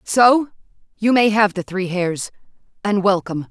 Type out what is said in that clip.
So, you may have the 3 hairs, and welcome.